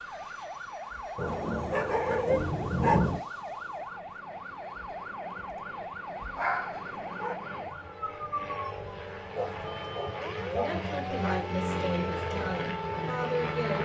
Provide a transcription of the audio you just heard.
Not something like this stand his tongue. Father, get